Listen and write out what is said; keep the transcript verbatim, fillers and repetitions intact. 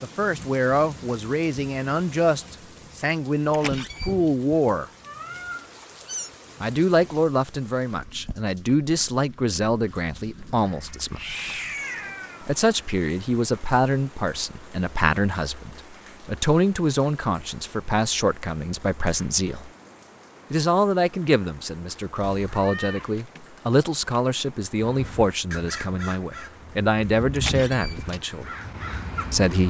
the first whereof was raising an unjust, sanguinolent, cruel war. I do like Lord Lufton very much, and I do dislike Griselda Grantley almost as much. At such period he was a pattern parson and a pattern husband, atoning to his own conscience for past shortcomings by present zeal. "It is all that I can give them," said Mister Crawley apologetically. "A little scholarship is the only fortune that has come in my way, and I endeavour to share that with my children," said he.